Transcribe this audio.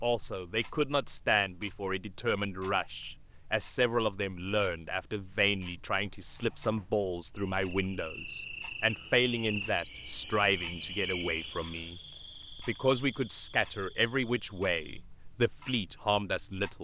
Also, they could not stand before a determined rush, as several of them learned after vainly trying to slip some balls through my windows, and failing in that, striving to get away from me. Because we could scatter every which way, the fleet harmed us little.